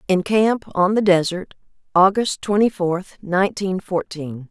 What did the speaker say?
In Camp on the Desert, August 24, 1914.